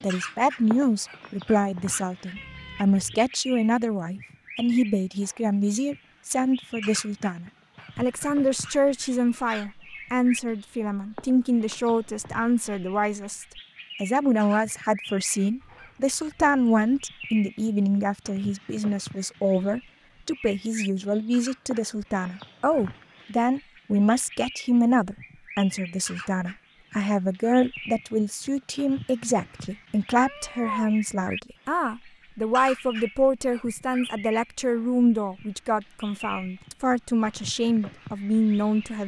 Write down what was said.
"That is bad news," replied the Sultan. "I must get you another wife." And he bade his Grand Vizier send for the Sultana. "Alexander's church is on fire," answered Philammon, thinking the shortest answer the wisest. As Abu Nowas had foreseen, the Sultan went, in the evening after his business was over, to pay his usual visit to the Sultana. "Oh, then we must get him another," answered the Sultana. "I have a girl that will suit him exactly," and clapped her hands loudly. "Ah, the wife of the porter who stands at the lecture room door, which God confound, far too much ashamed of being known to have